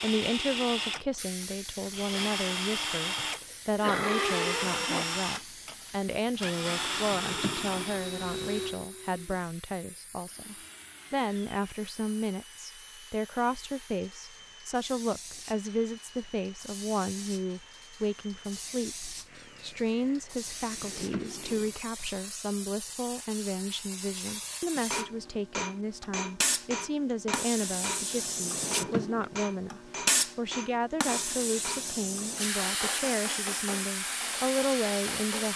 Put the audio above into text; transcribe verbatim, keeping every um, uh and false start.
In the intervals of kissing, they told one another in whispers that Aunt Rachel was not very well, and Angela woke Flora to tell her that Aunt Rachel had brown toes also. Then, after some minutes, there crossed her face such a look as visits the face of one who, waking from sleep, strains his faculties to recapture some blissful and vanishing vision. The message was taken, and this time it seemed as if Annabel, the gypsy, was not warm enough, for she gathered up her loops of cane and brought the chair she was mending a little way into the